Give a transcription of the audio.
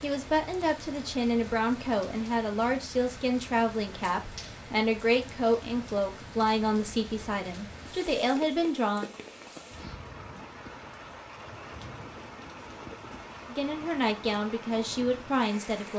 He was buttoned up to the chin in a brown coat, and had a large sealskin traveling cap and a great coat and cloak lying on the seat beside him. After the ale had been drawn in her nightgown, because she would cry instead of